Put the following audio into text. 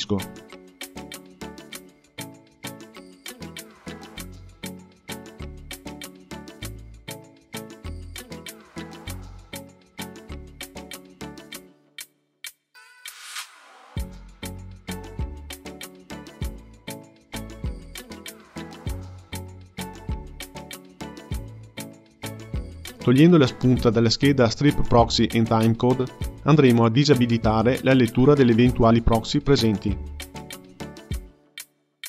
go. Togliendo la spunta dalla scheda Strip Proxy and Timecode, andremo a disabilitare la lettura delle eventuali proxy presenti.